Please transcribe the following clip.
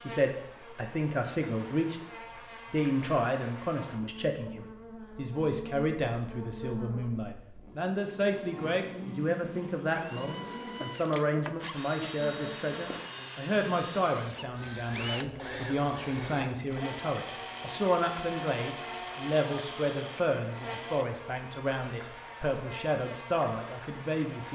He said, "I think our signal's reached it." Dean tried, and Coniston was checking him. His voice carried down through the silver moonlight. "Land us safely, Greg. Did you ever think of that, Long? And some arrangement for my share of this treasure?" I heard my siren sounding down below, with the answering clangs here in the turret. I saw an upland glade, a level spread of ferns with the forest banked around it, purple-shadowed starlight I could vaguely see